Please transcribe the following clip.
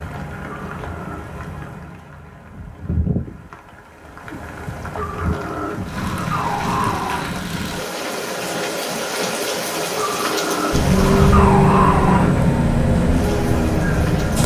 (no speech)